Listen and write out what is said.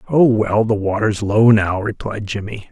"Oh, well, the water's low now," replied Jimmy.